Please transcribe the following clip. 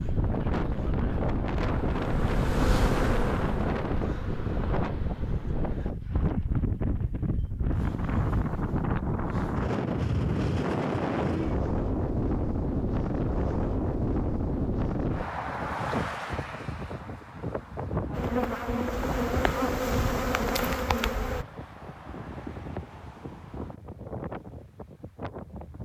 (no speech)